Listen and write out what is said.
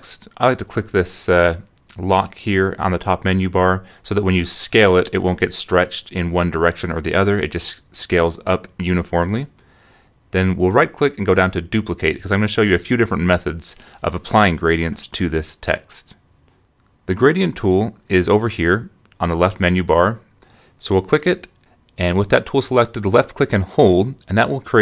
I like to click this lock here on the top menu bar so that when you scale it, it won't get stretched in one direction or the other. It just scales up uniformly. Then we'll right click and go down to duplicate, because I'm going to show you a few different methods of applying gradients to this text. The gradient tool is over here on the left menu bar. So we'll click it, and with that tool selected, left click and hold, and that will create